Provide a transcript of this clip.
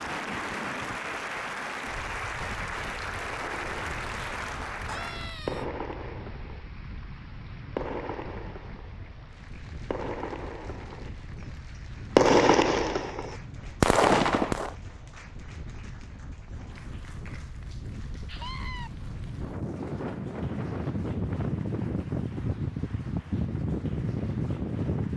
(no speech)